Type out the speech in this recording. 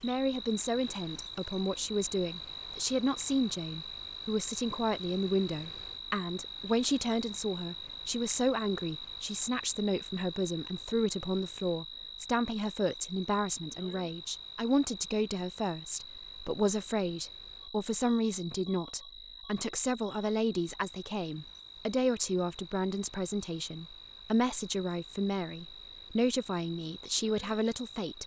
Mary had been so intent upon what she was doing that she had not seen Jane, who was sitting quietly in the window, and, when she turned and saw her, she was so angry she snatched the note from her bosom and threw it upon the floor, stamping her foot in embarrassment and rage. I wanted to go to her first, but was afraid, or for some reason did not, and took several other ladies as they came. A day or two after Brandon's presentation, a message arrived from Mary, notifying me that she would have a little fête